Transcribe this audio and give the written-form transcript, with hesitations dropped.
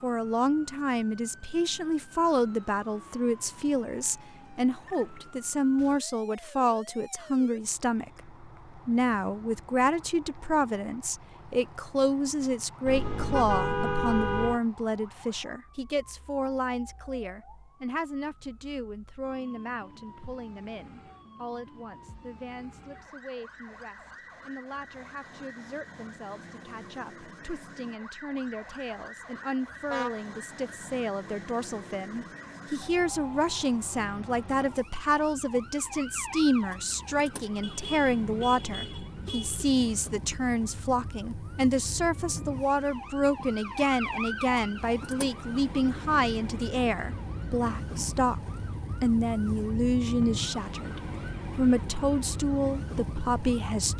For a long time it has patiently followed the battle through its feelers and hoped that some morsel would fall to its hungry stomach. Now, with gratitude to Providence, it closes its great claw upon the warm-blooded fisher. He gets 4 lines clear, and has enough to do in throwing them out and pulling them in. All at once, the van slips away from the rest, and the latter have to exert themselves to catch up, twisting and turning their tails, and unfurling the stiff sail of their dorsal fin. He hears a rushing sound like that of the paddles of a distant steamer striking and tearing the water. He sees the terns flocking, and the surface of the water broken again and again by bleak leaping high into the air. Black stop, and then the illusion is shattered. From a toadstool, the poppy has